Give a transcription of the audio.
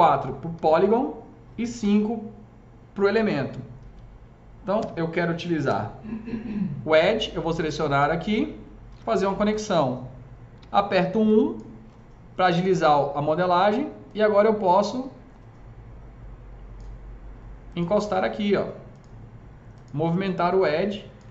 4 para o Polygon e 5 para o elemento. Então, eu quero utilizar o Edge, eu vou selecionar aqui, fazer uma conexão. Aperto 1 para agilizar a modelagem e agora eu posso encostar aqui, ó, movimentar o Edge